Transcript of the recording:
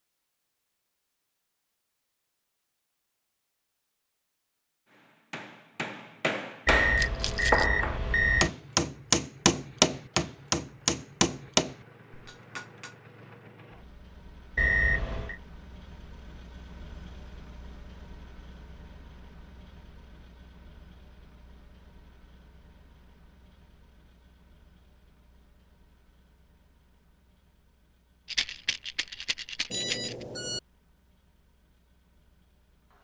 (no speech)